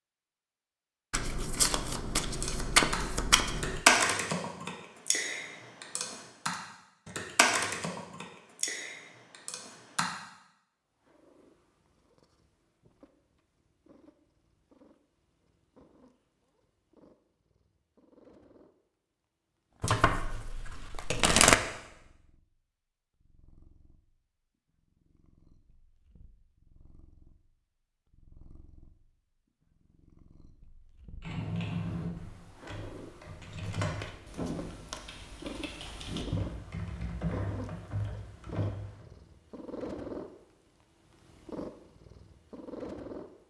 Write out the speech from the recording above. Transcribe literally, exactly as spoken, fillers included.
(no speech)